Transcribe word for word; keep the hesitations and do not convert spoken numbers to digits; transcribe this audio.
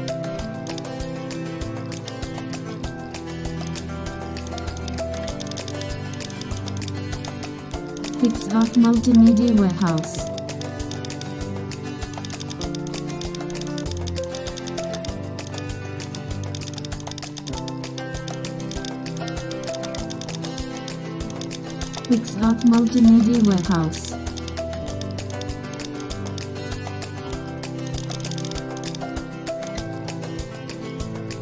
Pixark Multimedia Warehouse. Pixark Multimedia Warehouse.